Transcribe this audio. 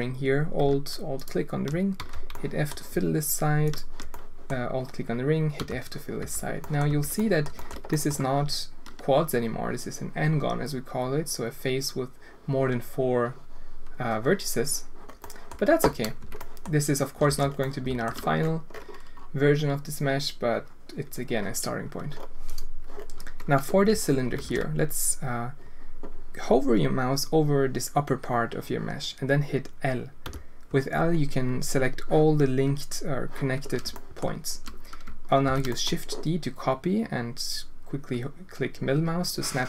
here, alt click on the ring, hit F to fill this side, alt click on the ring, hit F to fill this side. Now you'll see that this is not quads anymore, this is an n-gon as we call it, so a face with more than 4 vertices, but that's okay. This is of course not going to be in our final version of this mesh, but it's again a starting point. Now for this cylinder here, let's hover your mouse over this upper part of your mesh and then hit L. With L you can select all the linked or connected points. I'll now use Shift D to copy and quickly click middle mouse to snap